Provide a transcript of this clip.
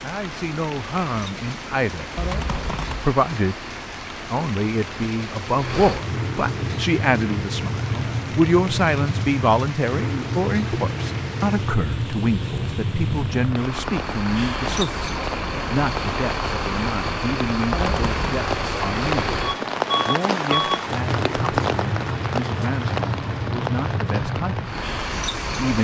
I see no harm in either, provided only it be above board. But," she added with a smile, "would your silence be voluntary or enforced? It did not occur to Wingfold that people generally speak from the surface, not the depths of their minds, even when those depths are near. Nor yet that compliment Mrs. Ramshorn was not the best compliment. Even